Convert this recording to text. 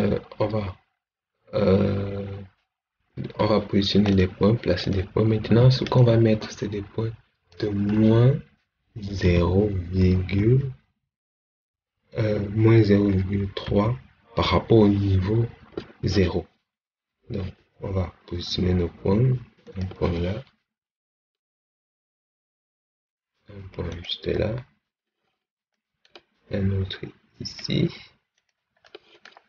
on va positionner les points, placer des points. Maintenant, ce qu'on va mettre, c'est des points de moins 0,3 par rapport au niveau 0. Donc, on va positionner nos points. Un point là. Un point juste là. Un autre ici.